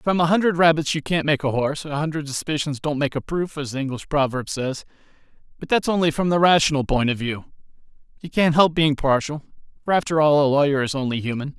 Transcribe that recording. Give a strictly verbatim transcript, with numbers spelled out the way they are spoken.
From a hundred rabbits you can't make a horse. A hundred suspicions don't make a proof, as the English proverb says. But that's only from the rational point of view. You can't help being partial, for after all, a lawyer is only human.